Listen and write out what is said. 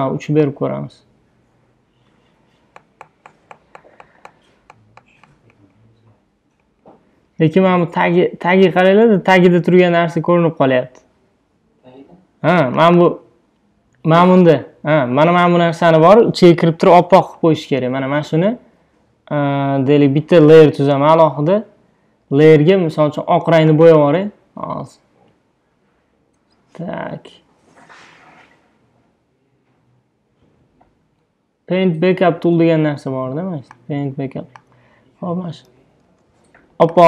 uçuber ko'ramiz. Lekin mana bu tagi qaranglar, tagida turgan narsa ko'rinib qolyapti. Ha, mana bunda, mana bu narsani bor, ichiga kirib turib oppoq qilib qo'yish kerak. Mana shuni deylik bitta layer tuzaman alohida. Layerga misol uchun oq rangni bo'yab yuboray. Hozir. Tak. Paint backup tool degan narsa bor-da, mana Paint backup. Hop, mana shu. Oppoq